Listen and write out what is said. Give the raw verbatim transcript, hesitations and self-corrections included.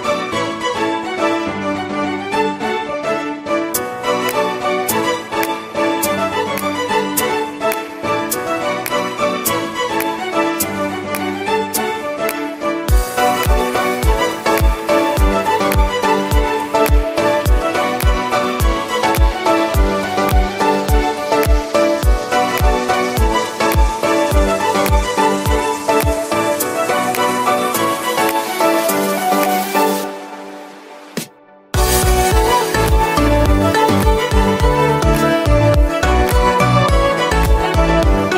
(no speech)